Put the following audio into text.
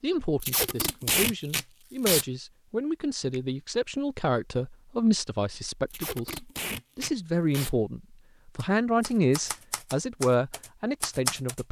The importance of this conclusion emerges when we consider the exceptional character of Mr. Weiss's spectacles. This is very important, for handwriting is, as it were, an extension of the